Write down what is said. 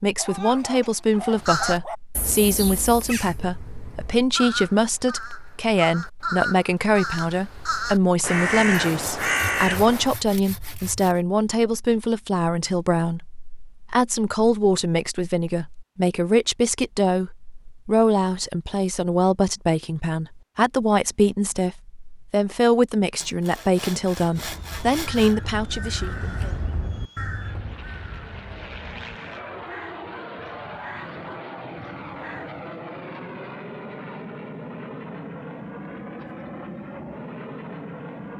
Mix with 1 tablespoonful of butter, season with salt and pepper, a pinch each of mustard, cayenne, nutmeg and curry powder, and moisten with lemon juice. Add 1 chopped onion and stir in 1 tablespoonful of flour until brown. Add some cold water mixed with vinegar. Make a rich biscuit dough, roll out and place on a well-buttered baking pan. Add the whites beaten stiff, then fill with the mixture and let bake until done. Then clean the pouch of the sheep and fill.